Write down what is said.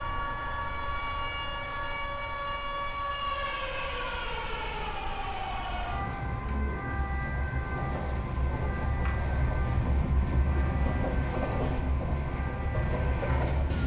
(no speech)